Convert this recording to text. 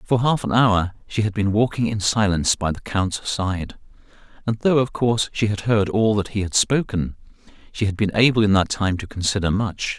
For half an hour she had been walking in silence by the Count's side, and though of course she had heard all that he had spoken, she had been able in that time to consider much.